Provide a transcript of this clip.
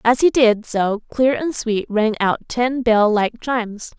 As he did so, clear and sweet rang out 10 bell-like chimes.